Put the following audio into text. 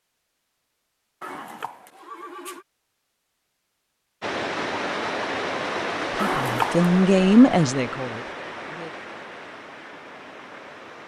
Game, as they call it.